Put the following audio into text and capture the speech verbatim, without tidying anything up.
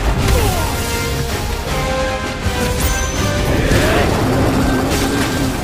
(no speech)